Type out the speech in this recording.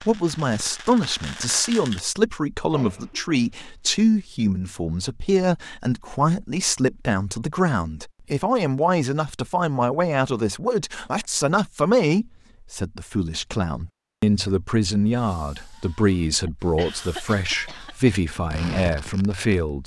What was my astonishment to see on the slippery column of the tree 2 human forms appear and quietly slip down to the ground. "If I am wise enough to find my way out of this wood, that's enough for me," said the foolish clown. Into the prison yard, the breeze had brought the fresh, vivifying air from the fields.